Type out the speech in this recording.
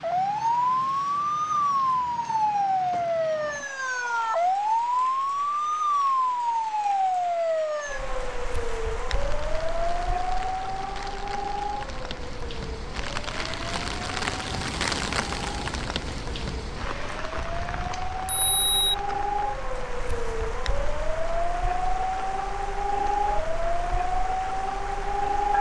(no speech)